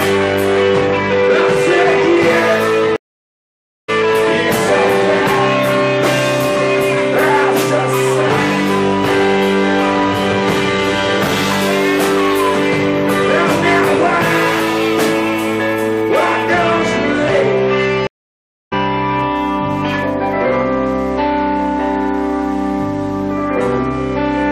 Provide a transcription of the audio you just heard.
(no speech)